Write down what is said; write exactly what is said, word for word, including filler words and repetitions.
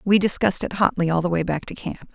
We discussed it hotly all the way back to camp.